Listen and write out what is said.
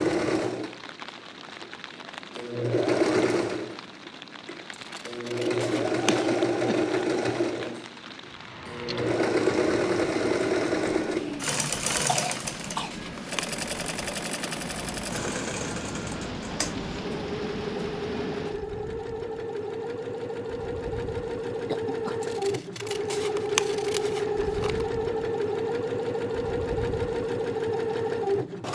(no speech)